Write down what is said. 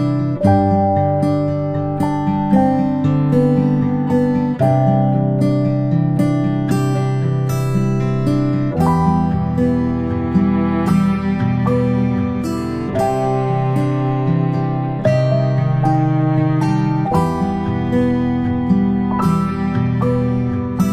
(no speech)